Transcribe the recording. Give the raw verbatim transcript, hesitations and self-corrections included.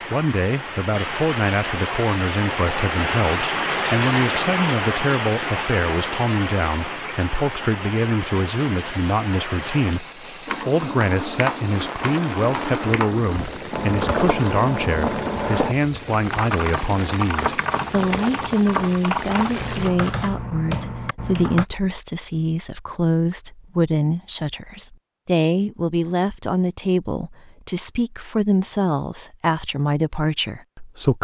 One day, about a fortnight after the coroner's inquest had been held, and when the excitement of the terrible affair was calming down and Polk Street beginning to resume its monotonous routine, Old Grannis sat in his clean, well kept little room, in his cushioned armchair, his hands lying idly upon his knees. The light in the room found its way outward through the interstices of closed wooden shutters. They will be left on the table to speak for themselves after my departure. So